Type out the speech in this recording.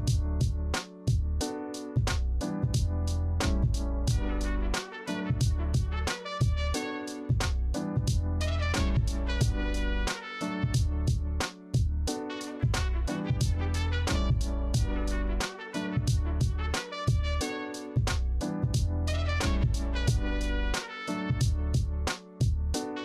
(no speech)